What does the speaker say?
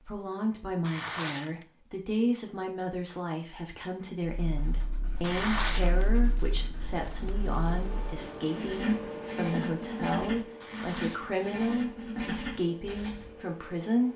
Prolonged by my care, the days of my mother's life have come to their end, and terror, which sets me on escaping from the hotel like a criminal escaping from prison,